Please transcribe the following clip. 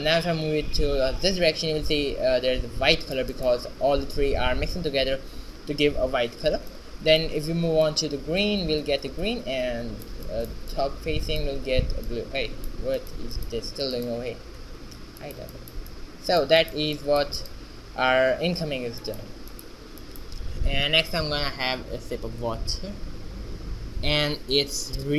Now if I move it to this direction, you will see there's a white color because all the three are mixing together to give a white color. Then if we move on to the green, we'll get the green, and top facing will get a blue. Hey, what is this still doing over here? I don't know. So that is what our incoming is doing. And next I'm gonna have a sip of water, and it's